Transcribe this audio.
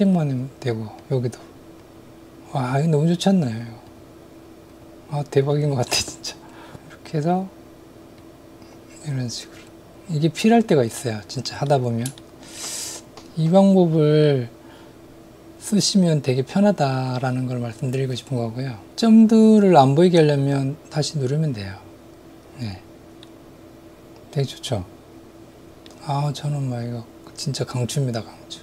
10만 원 되고 여기도. 와, 이거 너무 좋지 않나요? 이거? 아, 대박인 것 같아 진짜. 이렇게 해서 이런 식으로 이게 필요할 때가 있어요. 진짜 하다 보면 이 방법을 쓰시면 되게 편하다라는 걸 말씀드리고 싶은 거고요. 점들을 안 보이게 하려면 다시 누르면 돼요. 네, 되게 좋죠. 아, 저는 막 이거 진짜 강추입니다. 강추.